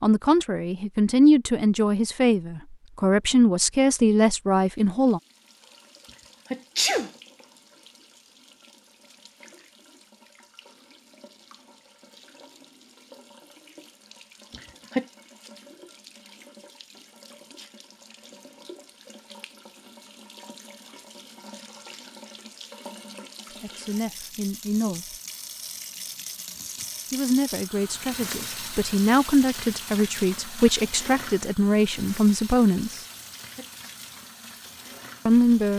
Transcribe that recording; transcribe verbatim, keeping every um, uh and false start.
On the contrary, he continued to enjoy his favour. Corruption was scarcely less rife in Holland. Achoo! At Senef in Hainaut. He was never a great strategist, but he now conducted a retreat which extracted admiration from his opponents. Brandenburg